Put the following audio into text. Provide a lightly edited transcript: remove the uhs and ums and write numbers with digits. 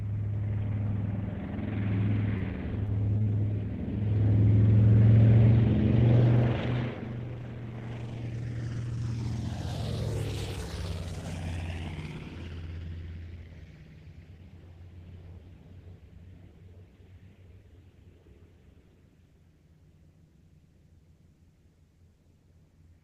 (no speech)